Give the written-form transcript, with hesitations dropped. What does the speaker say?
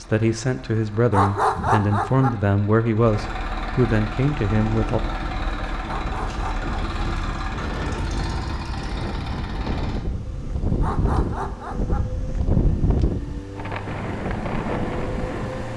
that he sent to his brethren, and informed them where he was, who then came to him with all.